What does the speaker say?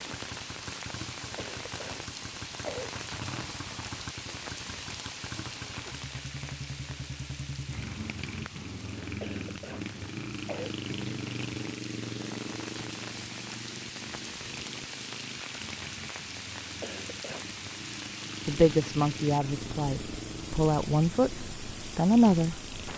The biggest monkey out of its plight. Pull out one foot, then another,